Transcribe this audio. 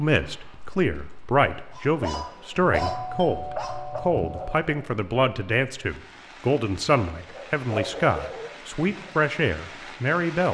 Mist, clear, bright, jovial, stirring, cold, cold, piping for the blood to dance to, golden sunlight, heavenly sky, sweet fresh air, merry bells.